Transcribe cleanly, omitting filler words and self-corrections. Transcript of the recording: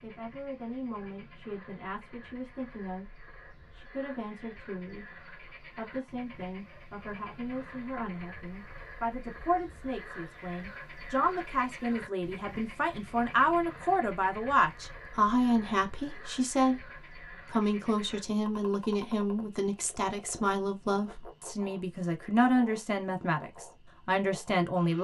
If ever at any moment she had been asked what she was thinking of, she could have answered truly, of the same thing, of her happiness and her unhappiness. By the deported snakes, he explained. John McCaskey and his lady had been fighting for an hour and a quarter by the watch. I unhappy, she said, coming closer to him and looking at him with an ecstatic smile of love. It's in me because I could not understand mathematics. I understand only